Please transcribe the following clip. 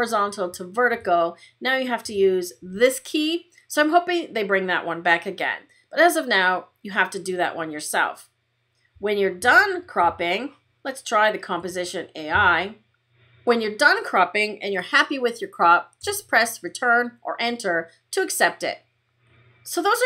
horizontal to vertical, now you have to use this key. So I'm hoping they bring that one back again. But as of now, you have to do that one yourself. When you're done cropping, let's try the composition AI. When you're done cropping and you're happy with your crop, just press return or enter to accept it. So those